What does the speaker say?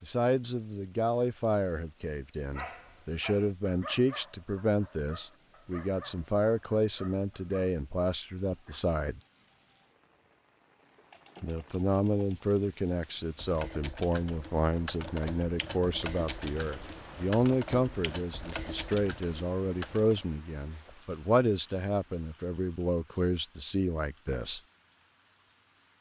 The sides of the galley fire have caved in. There should have been cheeks to prevent this. We got some fire clay cement today and plastered up the side. The phenomenon further connects itself in form with lines of magnetic force about the Earth. The only comfort is that the strait is already frozen again. But what is to happen if every blow clears the sea like this?